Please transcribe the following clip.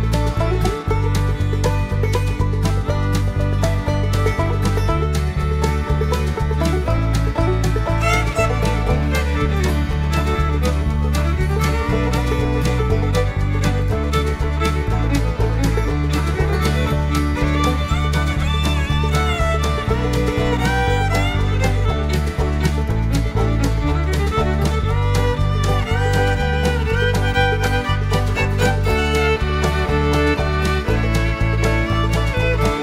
(no speech)